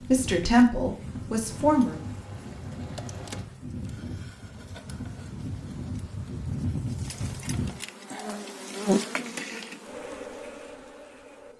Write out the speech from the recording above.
Mr. Temple was former.